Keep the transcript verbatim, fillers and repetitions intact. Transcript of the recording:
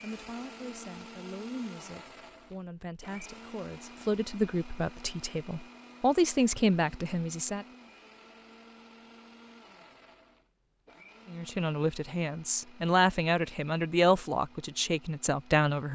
and the twilight sang her lowly music, borne on fantastic chords, floated to the group about the tea table. All these things came back to him as he sat your chin on her lifted hands, and laughing out at him under the elf lock which had shaken itself down over her